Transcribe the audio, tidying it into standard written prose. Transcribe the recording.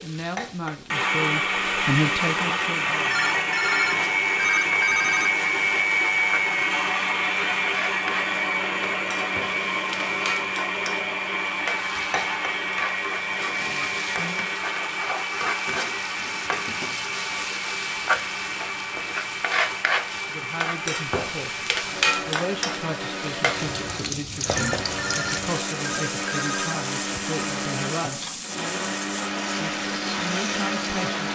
And now that Margaret was born and had taken it to she could hardly get him to talk. Although she tried to speak on subjects that would interest him, at the cost of an effort every time which she thought would be her last, with no kind of patience